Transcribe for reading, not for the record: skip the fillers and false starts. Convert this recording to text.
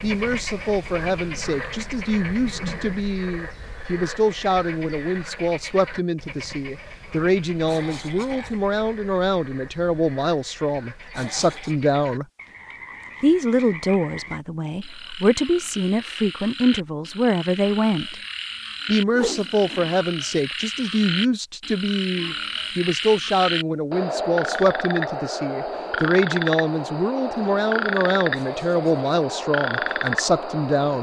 Be merciful, for heaven's sake, just as you used to be. He was still shouting when a wind squall swept him into the sea. The raging elements whirled him around and around in a terrible maelstrom and sucked him down. These little doors, by the way, were to be seen at frequent intervals wherever they went. Be merciful, for heaven's sake, just as you used to be. He was still shouting when a wind squall swept him into the sea. The raging elements whirled him around and around in a terrible maelstrom and sucked him down.